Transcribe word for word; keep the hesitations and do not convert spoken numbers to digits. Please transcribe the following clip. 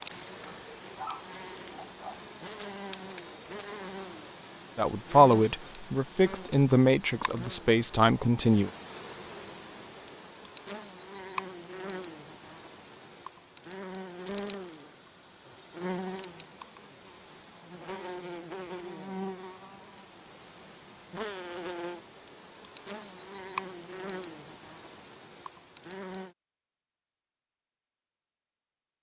that would follow it were fixed in the matrix of the space-time continuum.